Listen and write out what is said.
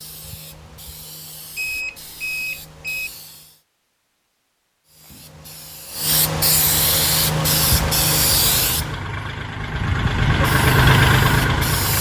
(no speech)